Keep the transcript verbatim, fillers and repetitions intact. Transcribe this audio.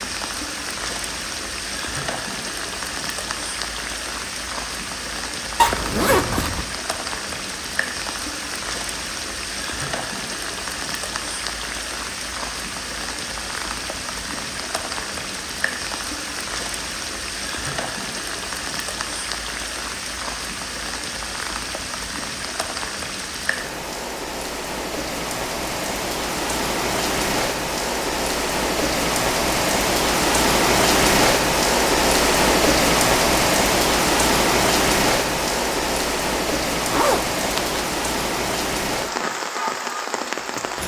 (no speech)